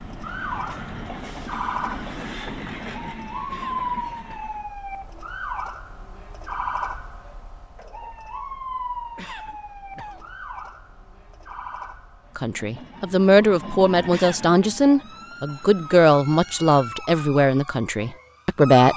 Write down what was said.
country of the murder of poor Mademoiselle Stangerson, a good girl much loved everywhere in the country. Acrobat